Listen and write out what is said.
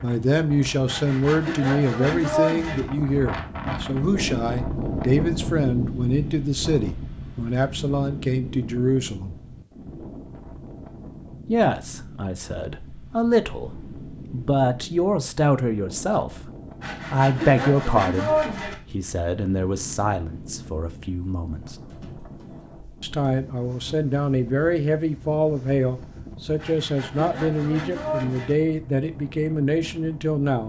By them you shall send word to me of everything that you hear." So Hushai, David's friend, went into the city when Absalom came to Jerusalem. "Yes," I said, "a little. But you're stouter yourself." "I beg your pardon," he said, and there was silence for a few moments. "This time I will send down a very heavy fall of hail, such as has not been in Egypt from the day that it became a nation until now.